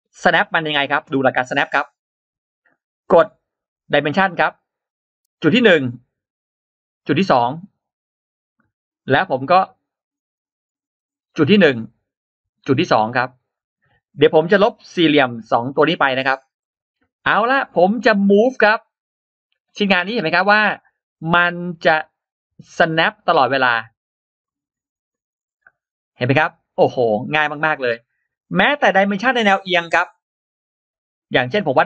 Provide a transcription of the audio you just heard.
snap มันยังไงครับดูหลักการ snap ครับกด dimension ครับจุดที่1จุดที่2แล้วผมก็จุดที่1จุดที่2ครับเดี๋ยวผมจะลบสี่เหลี่ยม2ตัวนี้ไปนะครับเอาละผมจะ move ครับชิ้นงานนี้เห็นไหมครับว่ามันจะ snap ตลอดเวลาเห็นไหมครับโอ้โหง่ายมากๆเลยแม้แต่ dimension ในแนวเอียงครับอย่างเช่นผมวัด